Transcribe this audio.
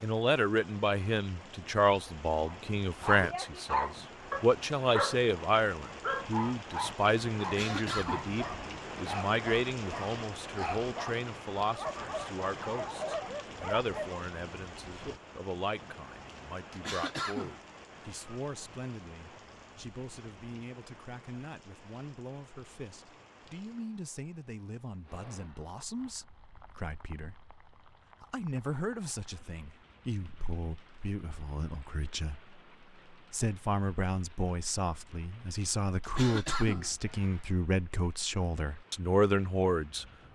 In a letter written by him to Charles the Bald, King of France, he says, "What shall I say of Ireland, who, despising the dangers of the deep, is migrating with almost her whole train of philosophers to our coasts, and other foreign evidences of a like kind might be brought forward." He swore splendidly. She boasted of being able to crack a nut with one blow of her fist. "Do you mean to say that they live on buds and blossoms?" cried Peter. "I never heard of such a thing." "You poor, beautiful little creature," said Farmer Brown's boy softly as he saw the cruel twigs sticking through Redcoat's shoulder. "Northern hordes,